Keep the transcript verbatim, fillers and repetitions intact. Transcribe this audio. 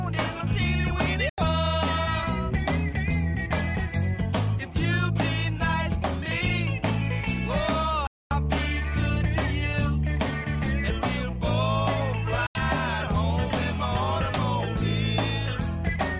(no speech)